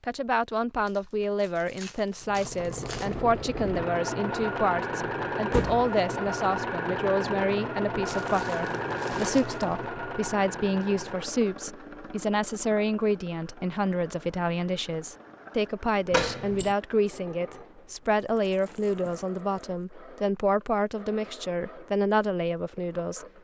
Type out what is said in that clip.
Cut about 1 pound of veal liver in thin slices and 4 chicken livers in 2 parts and put all this in a saucepan with rosemary and a piece of butter. The soup stock, besides being used for soups, is a necessary ingredient in hundreds of Italian dishes. Take a pie dish and without greasing it, spread a layer of noodles on the bottom, then pour part of the mixture, then another layer of noodles,